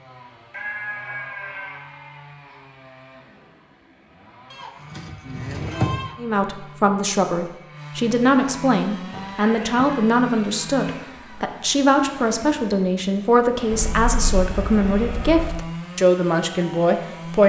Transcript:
Came out from the shrubbery. She did not explain, and the child would not have understood, that she vouched for a special donation for the case as a sort of a commemorative gift. Joe the Munchkin boy pointed